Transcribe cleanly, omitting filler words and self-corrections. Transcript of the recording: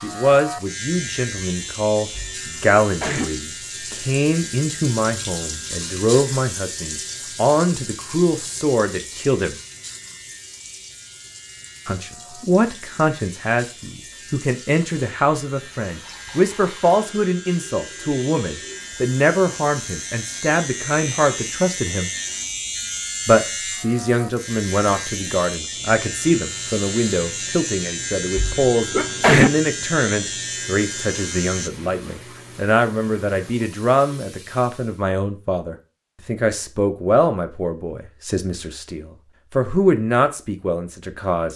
was what you gentlemen call gallantry, came into my home and drove my husband on to the cruel sword that killed him. Conscience. What conscience has he who can enter the house of a friend, whisper falsehood and insult to a woman that never harmed him, and stab the kind heart that trusted him? But these young gentlemen went off to the garden. I could see them from the window, tilting at each other with poles. In a mimic tournament, grief touches the young but lightly, and I remember that I beat a drum at the coffin of my own father. I think I spoke well, my poor boy, says Mr. Steele, for who would not speak well in such a cause?